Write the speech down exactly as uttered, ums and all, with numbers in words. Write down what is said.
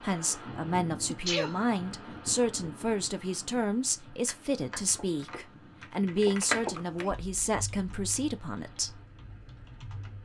Hence, a man of superior mind, certain first of his terms, is fitted to speak, and being certain of what he says can proceed upon it.